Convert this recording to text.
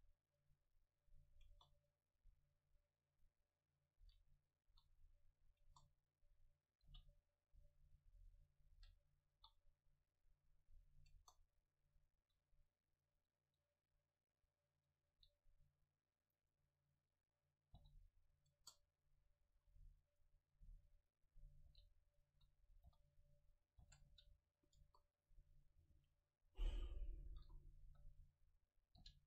(no speech)